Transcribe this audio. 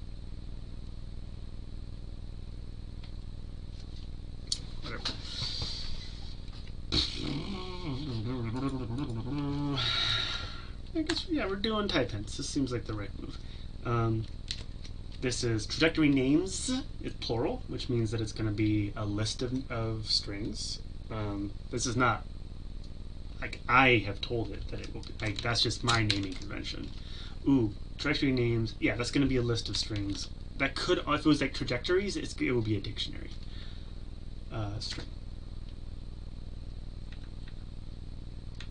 Whatever. I guess, yeah, we're doing type hints. This seems like the right move. This is trajectory names. It's plural, which means that it's going to be a list of strings. This is not like I have told it that it will be. Like, that's just my naming convention. Ooh, trajectory names. Yeah, that's going to be a list of strings. That could, if it was like trajectories, it would be a dictionary string.